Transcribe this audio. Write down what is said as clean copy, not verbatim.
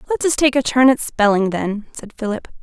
"Let us take a turn at spelling, then," said Philip.